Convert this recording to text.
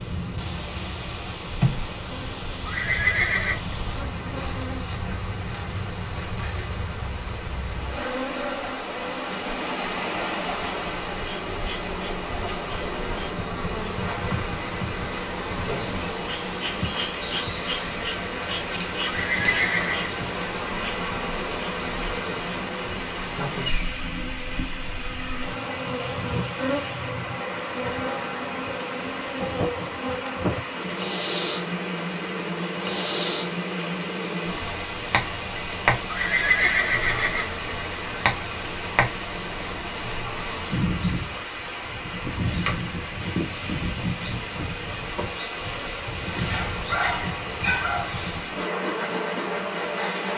(no speech)